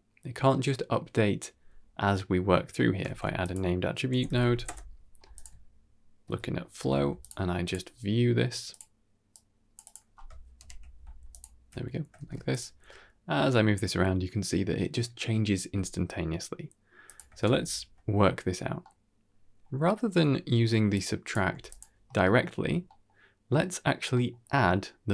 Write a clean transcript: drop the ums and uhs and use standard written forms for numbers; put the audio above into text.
It can't just update as we work through here. If I add a named attribute node, looking at flow, and I just view this, there we go, like this. As I move this around, you can see that it just changes instantaneously. So let's work this out. Rather than using the subtract directly, let's actually add the